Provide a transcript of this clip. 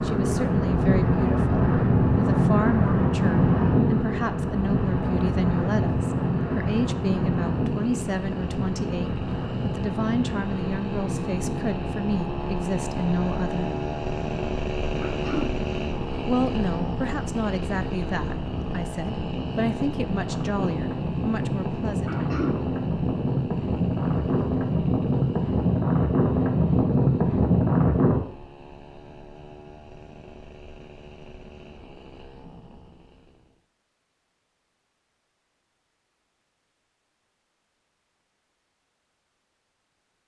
She was certainly very beautiful, with a far more mature and perhaps a nobler beauty than Yoletta's, her age being about 27 or 28, but the divine charm in the young girl's face could, for me, exist in no other. Well, no, perhaps not exactly that, I said, but I think it much jollier, much more pleasant.